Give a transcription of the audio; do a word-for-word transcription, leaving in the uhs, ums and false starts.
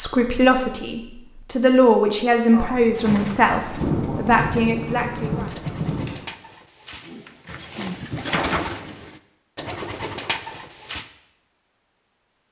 scrupulosity to the law which he has imposed on himself of acting exactly right.